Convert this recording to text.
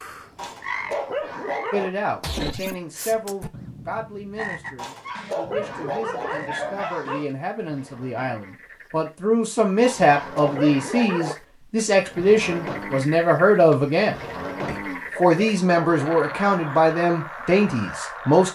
fitted out, containing several godly ministers who wished to visit and discover the inhabitants of the island. But through some mishap of the seas, this expedition was never heard of again. For these members were accounted by them dainties, most